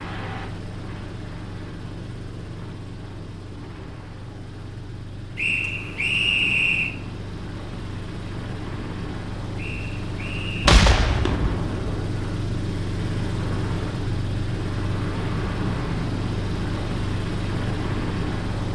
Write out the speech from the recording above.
(no speech)